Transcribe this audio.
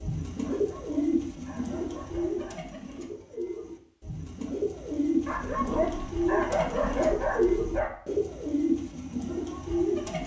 (no speech)